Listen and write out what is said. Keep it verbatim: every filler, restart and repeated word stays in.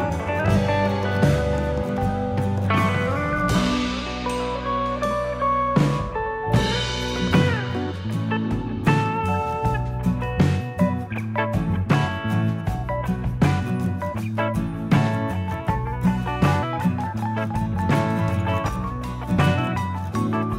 (no speech)